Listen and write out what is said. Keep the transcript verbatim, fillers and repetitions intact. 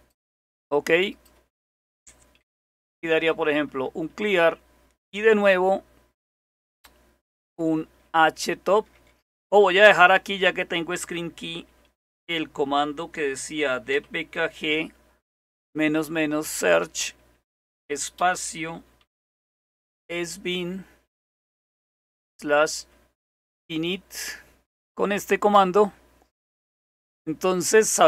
Ok. Y daría, por ejemplo, un clear y de nuevo un htop. O voy a dejar aquí, ya que tengo screen key, el comando que decía dpkg menos menos search espacio sbin slash init. Con este comando, entonces